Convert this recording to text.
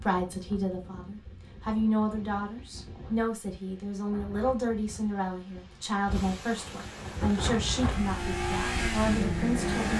Bride, said he to the father, have you no other daughters? No, said he, there is only a little dirty Cinderella here, the child of my first wife. I am sure she cannot be the bride. However, the prince told him